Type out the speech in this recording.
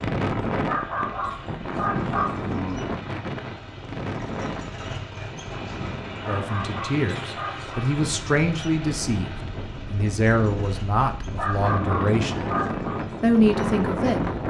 Drove him to tears, but he was strangely deceived, and his error was not of long duration. No need to think of them.